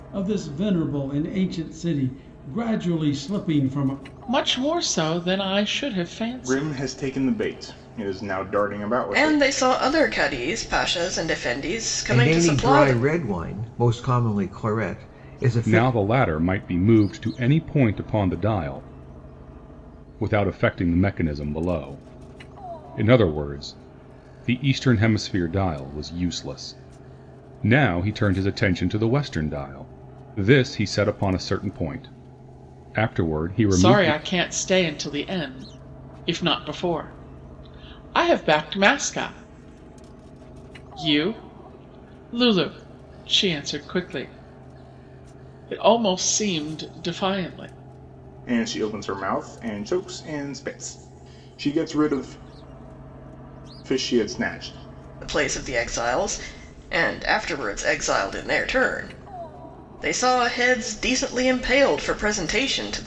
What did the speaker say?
of this venerable and ancient city gradually slipping from much more so than I should have fancied. Grim has taken the bait. It is now darting about with it. They saw other cadis, pashas, and effendis coming to supply. Any dry red wine, most commonly claret, is a now the latter might be moved to any point upon the dial without affecting the mechanism below. In other words, the Eastern Hemisphere dial was useless. Now he turned his attention to the Western dial. This he set upon a certain point. Afterward, he removed... Sorry I can't stay until the end, if not before. I have backed Mascot. You? Lulu, she answered quickly. It almost seemed defiantly. And she opens her mouth and chokes and spits. She gets rid of fish she had snatched. The place of the exiles, and afterwards exiled in their turn. They saw heads decently impaled for presentation to